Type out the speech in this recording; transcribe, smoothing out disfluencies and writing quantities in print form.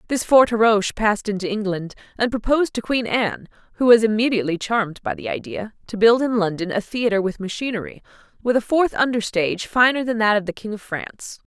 This Fort-Roche passed into England and proposed to Queen Anne, who was immediately charmed by the idea, to build in London a theatre with machinery, with a fourth understage finer than that of the King of France.